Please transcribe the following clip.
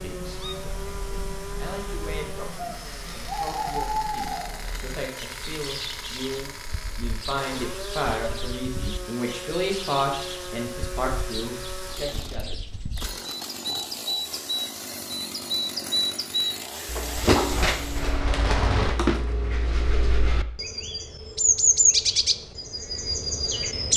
You find it far of the region in which Phileas Fogg and his park crew get together.